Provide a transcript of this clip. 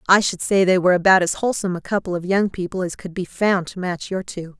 I should say they were about as wholesome a couple of young people as could be found to match your two.